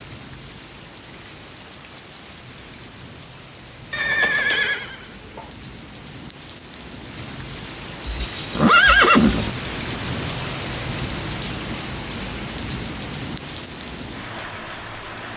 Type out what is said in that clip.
(no speech)